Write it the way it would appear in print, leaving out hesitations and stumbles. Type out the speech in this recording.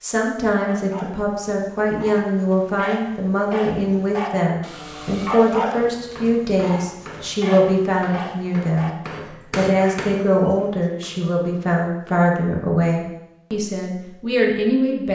Sometimes, if the pups are quite young, you will find the mother in with them, and for the first few days she will be found near them. But as they grow older, she will be found farther away. He said, "We are in any way